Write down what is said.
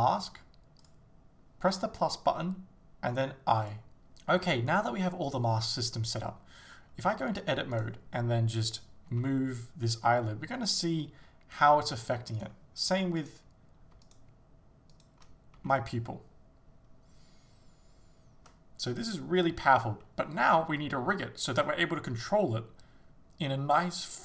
Ask, press the plus button, and then I. Okay, now that we have all the mask systems set up, if I go into edit mode and then just move this eyelid, we're going to see how it's affecting it. Same with my pupil. So this is really powerful, but now we need to rig it so that we're able to control it in a nice